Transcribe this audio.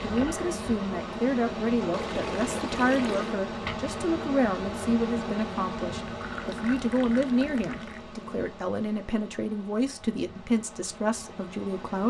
We must assume that cleared up, ready look that rests the tired worker just to look around and see what has been accomplished, but for you to go and live near him, declared Ellen in a penetrating voice to the intense distress of Julia Cloud.